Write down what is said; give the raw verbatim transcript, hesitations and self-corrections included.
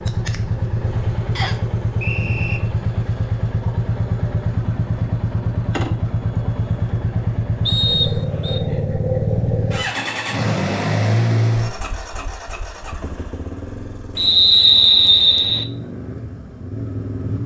(no speech)